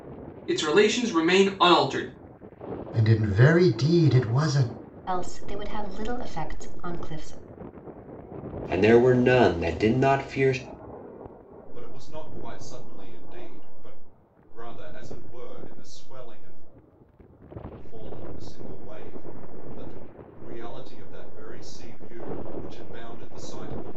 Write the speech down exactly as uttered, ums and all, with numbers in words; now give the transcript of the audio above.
Its relations remain unaltered. And in very deed it wasn't. Else they would have little effect on Cliffs. And there were none that did not fear. But it was not quite suddenly indeed, but rather as it were in the swelling and falling of a single wave, that the reality of that very sea view which had bounded the sight of the